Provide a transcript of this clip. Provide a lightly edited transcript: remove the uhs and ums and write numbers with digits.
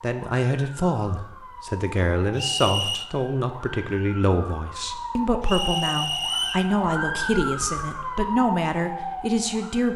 "Then I heard it fall," said the girl in a soft, though not particularly low voice. "Nothing but purple now. I know I look hideous in it, but no matter. It is your dear